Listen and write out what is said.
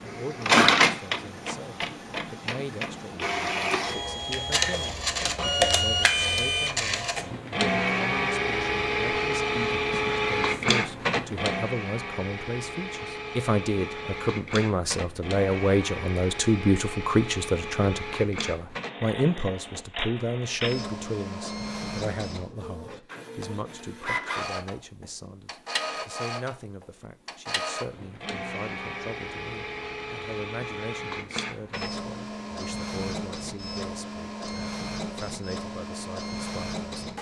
ordinary circumstances in itself, but made extraordinary by its fixity of their journey, until the level straight and to her otherwise commonplace features. If I did, I couldn't bring myself to lay a wager on those two beautiful creatures that are trying to kill each other. My impulse was to pull down the shade between us, but I had not the heart. It is much too practical by nature, Miss Sanders, to say nothing of the fact that she would certainly have confided her trouble to me, and her imagination been stirred in this way. I wish the boys might see this, fascinated by the sight and sparkles and